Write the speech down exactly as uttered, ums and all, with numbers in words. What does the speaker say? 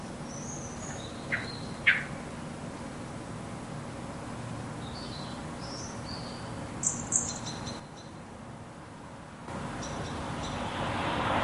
(no speech)